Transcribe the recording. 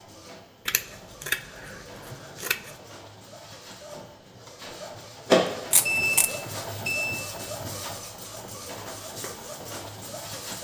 (no speech)